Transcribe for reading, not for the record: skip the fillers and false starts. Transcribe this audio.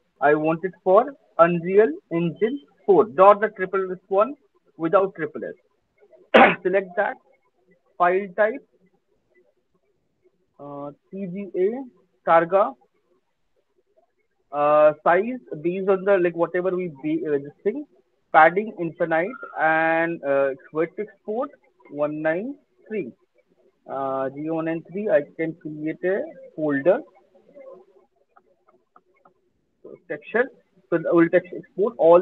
I want it for Unreal Engine 4. Not the triple S one, without triple S. Select that. File type. TGA. Targa. Size based on the like whatever we be this thing. Padding infinite and width export 193. 193. I can create a folder. Texture. So I will text export all